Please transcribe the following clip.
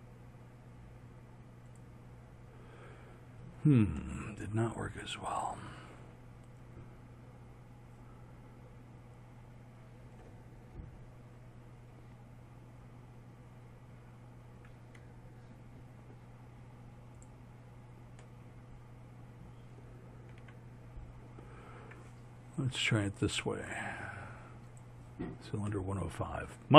Did not work as well. Let's try it this way. Cylinder 105.